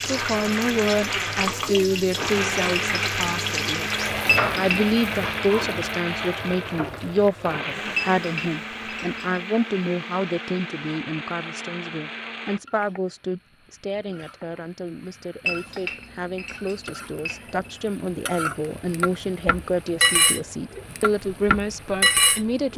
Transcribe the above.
So forward as to their true selves at past years. I believe that those understands what making your father had in him, and I want to know how they came to be in Cobblestone Way. And Spargo stood staring at her until Mr. Elphick, having closed his doors, touched him on the elbow and motioned him courteously to a seat. A little grimace, but immediately